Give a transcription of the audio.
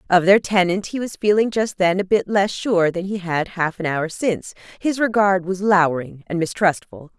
Of their tenant, he was feeling just then a bit less sure than he had half an hour since. His regard was lowering and mistrustful.